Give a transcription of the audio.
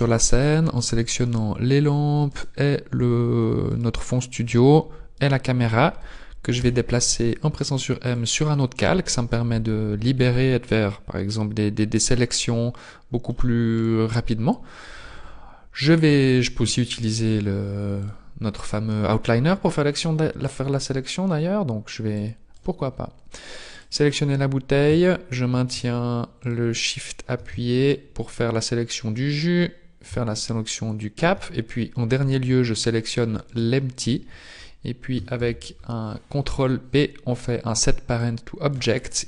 sur la scène en sélectionnant les lampes et notre fond studio et la caméra que je vais déplacer en pressant sur M sur un autre calque. Ça me permet de libérer et de faire par exemple des sélections beaucoup plus rapidement. Je peux aussi utiliser notre fameux outliner pour faire la sélection d'ailleurs, donc je vais, pourquoi pas, sélectionner la bouteille, je maintiens le Shift appuyé pour faire la sélection du jus, faire la sélection du cap, et puis en dernier lieu je sélectionne l'empty, et puis avec un CTRL P on fait un Set Parent to Object,